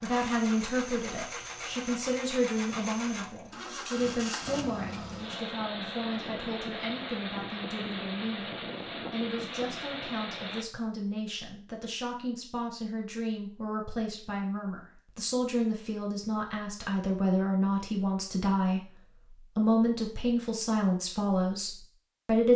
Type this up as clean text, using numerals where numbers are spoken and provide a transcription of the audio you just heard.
without having interpreted it. She considers her dream abominable. It would have been still more outraged if our informant had told her anything about the indubitable meaning. And it is just on account of this condemnation that the shocking spots in her dream were replaced by a murmur. The soldier in the field is not asked either whether or not he wants to die. A moment of painful silence follows. Credited